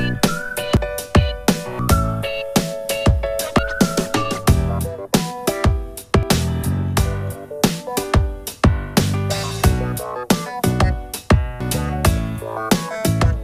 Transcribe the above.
(no speech)